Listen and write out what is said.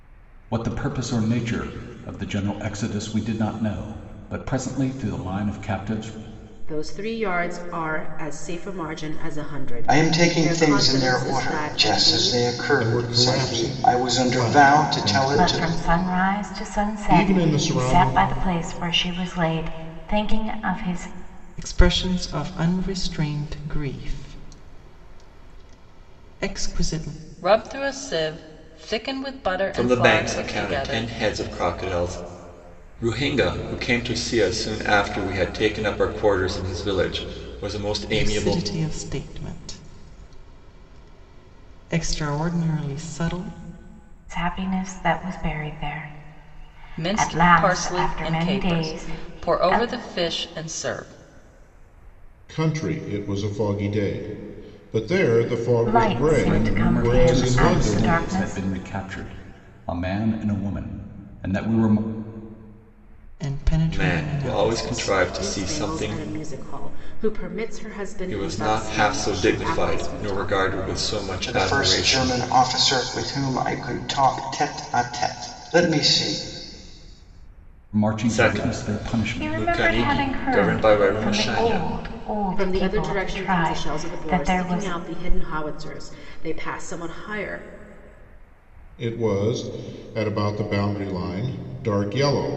What the purpose or nature of the general exodus we did not know, but presently through the line of captives. Those 3 yards are as safe a margin as 100. I am taking things in their order, just as they occurred, said he. I was under vow to tell it to... But from sunrise to sunset, he sat by the place where she was laid, thinking of his expressions of unrestrained grief. Exquisite. Rub through a sieve, thicken with butter and flour. From the banks I counted 10 heads of crocodiles. Ruhinga, who came to see us soon after we had taken up our quarters in his village, was a most amiable... Lucidity of statement. Extraordinarily subtle. Happiness that was buried there. Minced parsley and capers. Pour over the fish and serve. Country, it was a foggy day. But there the fog was gray, whereas in London had been recaptured, a man and a woman, and that we were... Man will always contrive to see something. Who permits her husband. He was not half so dignified, nor regarded with so much admiration. The first German officer with whom I could talk tete-a-tete. Let me see. Marching seconds, their punishment. Lukaniki, governed by Ramashanya. From the other direction comes the shells of the Boers, looking out the hidden howitzers. They pass somewhat higher. It was, at about the boundary line, dark yellow.